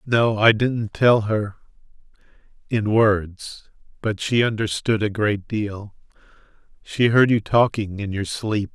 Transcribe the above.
No, I didn't tell her in words, but she understood a great deal. She heard you talking in your sleep.